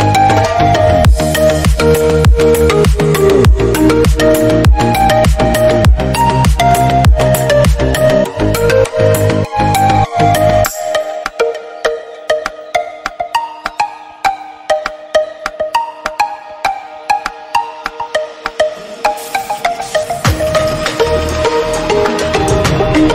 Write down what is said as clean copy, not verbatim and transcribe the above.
(no speech)